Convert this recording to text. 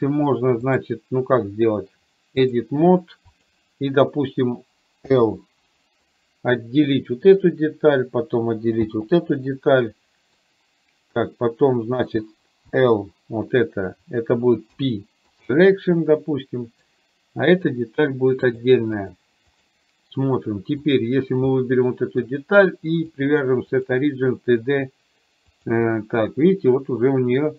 можно, значит, ну как сделать? Edit Mode. И, допустим, L. Отделить вот эту деталь, потом отделить вот эту деталь. Так, потом, значит, L, вот это будет P Selection, допустим. А эта деталь будет отдельная. Смотрим. Теперь, если мы выберем вот эту деталь и привяжем Set Origin TD. Так, видите, вот уже у нее